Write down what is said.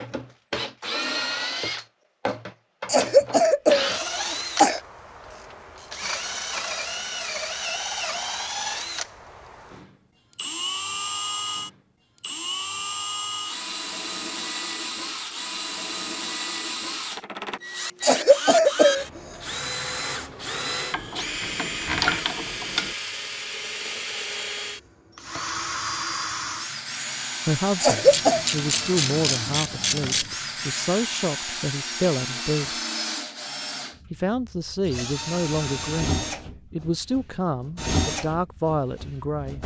Her husband, who was still more than half asleep, was so shocked that he fell out of bed. He found the sea was no longer green. It was still calm, but dark violet and grey.